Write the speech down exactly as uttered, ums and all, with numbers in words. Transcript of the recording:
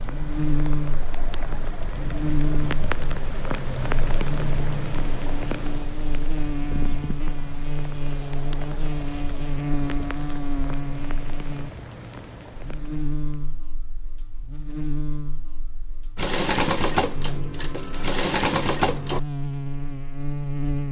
(no speech)